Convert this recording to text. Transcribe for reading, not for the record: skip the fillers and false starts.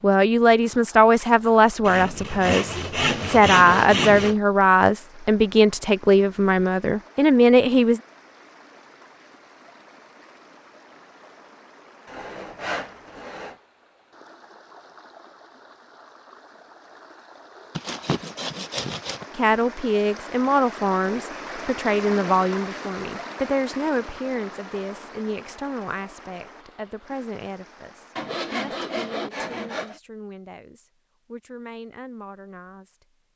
"Well, you ladies must always have the last word, I suppose," said I, observing her rise, and begin to take leave of my mother. In a minute he was cattle, pigs, and model farms portrayed in the volume before me, but there is no appearance of this in the external aspect of the present edifice. It must have been in the two eastern windows, which remain unmodernized,